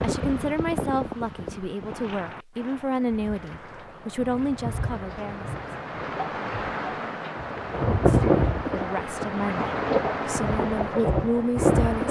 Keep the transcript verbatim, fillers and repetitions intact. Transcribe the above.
I should consider myself lucky to be able to work, even for an annuity, which would only just cover bare necessities for the rest of my life. Surrounded with gloomy, staring